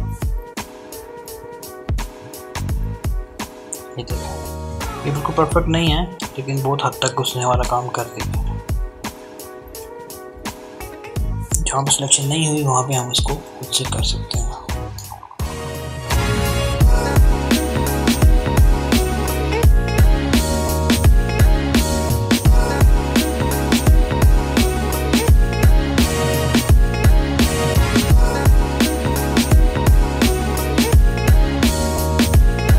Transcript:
ये देखो, ये बिल्कुल परफेक्ट नहीं है लेकिन बहुत हद तक घुसने वाला काम कर रही है। जहाँ पर सिलेक्शन नहीं हुई वहाँ पे हम इसको खुद से कर सकते हैं।